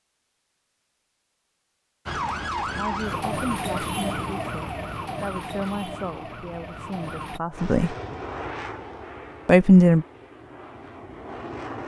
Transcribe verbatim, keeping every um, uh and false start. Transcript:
I think that's in the future. That would show my soul to be able to sing this possibly. Opened in